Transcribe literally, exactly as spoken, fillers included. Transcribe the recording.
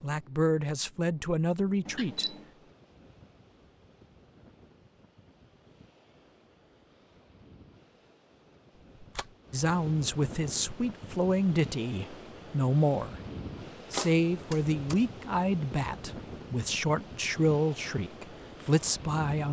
Blackbird has fled to another retreat. Resounds with his sweet-flowing ditty, no more, save where the weak-eyed bat, with short, shrill shriek, flits by on